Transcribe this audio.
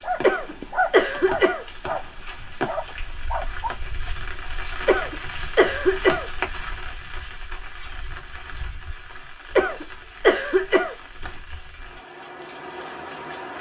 (no speech)